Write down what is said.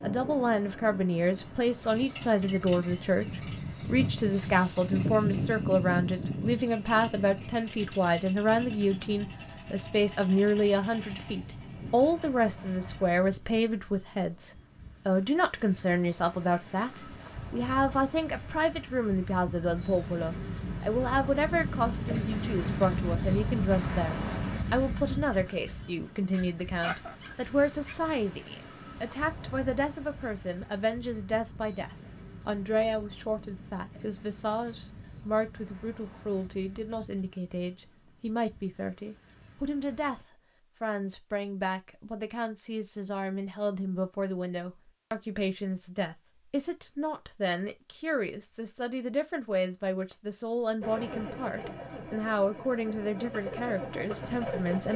A double line of carbineers, placed on each side of the door of the church, reached to the scaffold and formed a circle around it, leaving a path about 10 feet wide, and around the guillotine a space of nearly 100 feet. All the rest of the square was paved with heads. "Do not concern yourself about that. We have, I think, a private room in the Piazza del Popolo. I will have whatever costumes you choose brought to us, and you can dress there. I will put another case to you," continued the count, "that where society, attacked by the death of a person, avenges death by death." Andrea was short and fat; his visage, marked with brutal cruelty, did not indicate age; he might be 30. "Put him to death!" Franz sprang back, but the count seized his arm and held him before the window. "Your occupation is death. Is it not, then, curious to study the different ways by which the soul and body can part, and how, according to their different characters, temperaments, and